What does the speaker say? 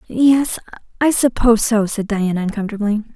Yes, I suppose so, said Diana uncomfortably.